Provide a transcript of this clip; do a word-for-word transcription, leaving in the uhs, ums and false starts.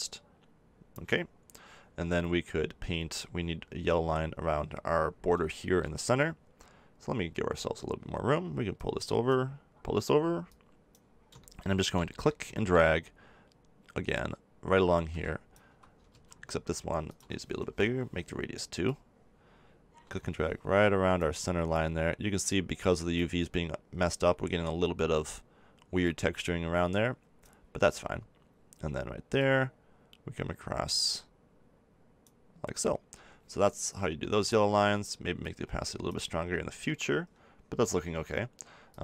Okay, and then we could paint, we need a yellow line around our border here in the center. So let me give ourselves a little bit more room. We can pull this over, pull this over, and I'm just going to click and drag again right along here, except this one needs to be a little bit bigger, make the radius two. Click and drag right around our center line there. You can see because of the U Vs being messed up, we're getting a little bit of weird texturing around there, but that's fine. And then right there, we come across like so. So that's how you do those yellow lines. Maybe make the opacity a little bit stronger in the future, but that's looking okay.